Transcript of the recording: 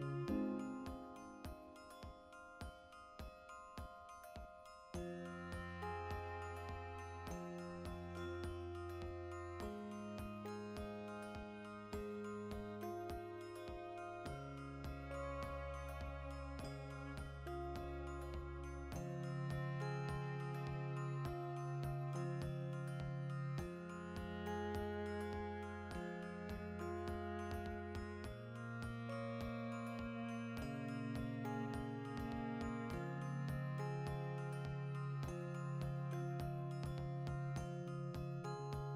(no speech)